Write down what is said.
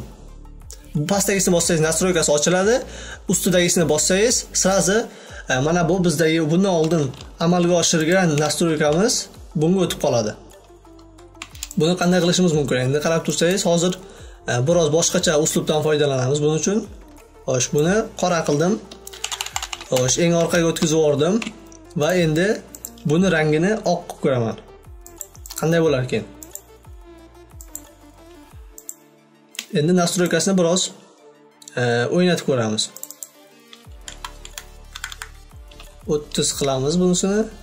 Pastagisini bossangiz nastroykasi ochiladi. Ustidagisini bossangiz sразу mana bu bizdagi bundan oldin amalga oshirgan nastroykamiz bunga o'tib qoladi. Buni qanday qilishimiz mumkin? Endi qarab tursangiz, hozir biroz boshqacha uslubdan foydalanamiz. Buning uchun xo'sh, buni qora qildim. Xo'sh, eng orqaga o'tkazib yubordim va endi buni rangini oq qilib ko'raman. Qanday bo'lar ekan? Endi nastroykasini biroz o'ynatib ko'ramiz. 30 qilamiz bunisini.